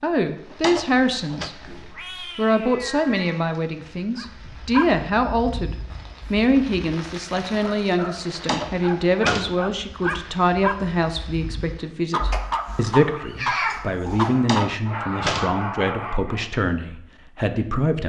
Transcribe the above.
Oh, there's Harrison's, where I bought so many of my wedding things. Dear, how altered. Mary Higgins, the slatternly younger sister, had endeavoured as well as she could to tidy up the house for the expected visit. His victory, by relieving the nation from the strong dread of Popish tyranny, had deprived